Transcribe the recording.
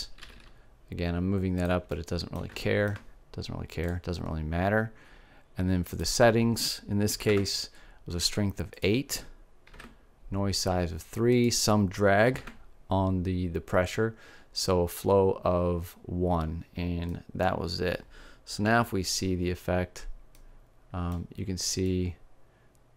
Again, I'm moving that up, but it doesn't really care. Doesn't really matter. And then for the settings, in this case, it was a strength of 8, noise size of 3, some drag on the pressure, so a flow of 1, and that was it. So now if we see the effect, you can see